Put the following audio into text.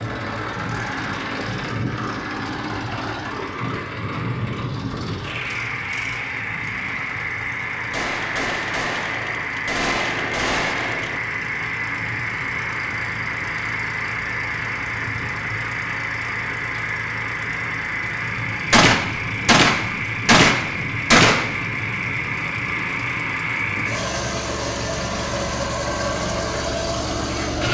(no speech)